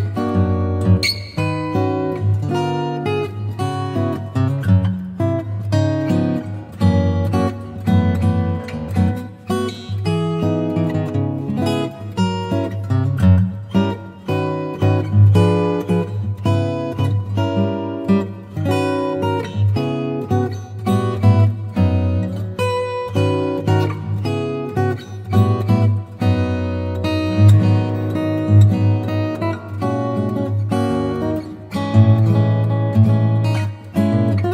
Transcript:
(no speech)